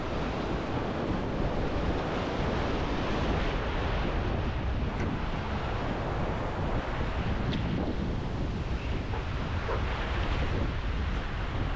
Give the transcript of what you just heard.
(no speech)